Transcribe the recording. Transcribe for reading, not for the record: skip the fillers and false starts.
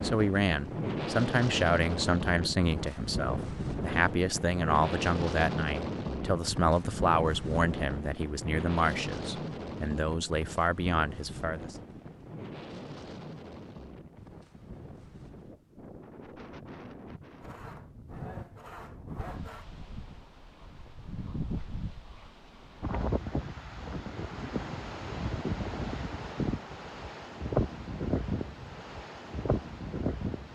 So he ran, sometimes shouting, sometimes singing to himself, the happiest thing in all the jungle that night, till the smell of the flowers warned him that he was near the marshes, and those lay far beyond his farthest.